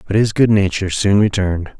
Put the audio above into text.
But his good nature soon returned.